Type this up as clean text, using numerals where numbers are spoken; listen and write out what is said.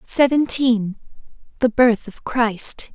17. The birth of Christ.